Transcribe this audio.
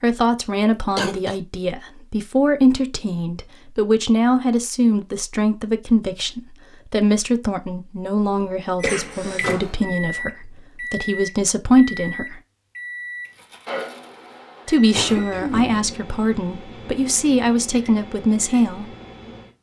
Her thoughts ran upon the idea, before entertained, but which now had assumed the strength of a conviction, that Mr. Thornton no longer held his former good opinion of her, that he was disappointed in her. To be sure, I ask your pardon, but you see I was taken up with Miss Hale.